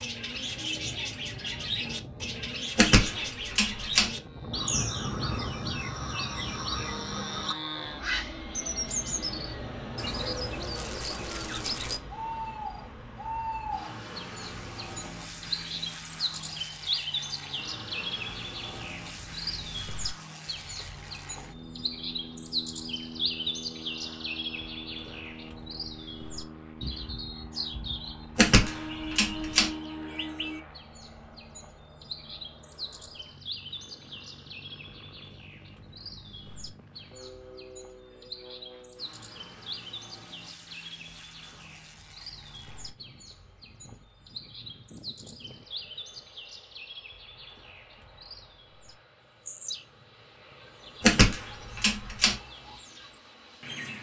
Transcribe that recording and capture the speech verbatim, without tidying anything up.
(no speech)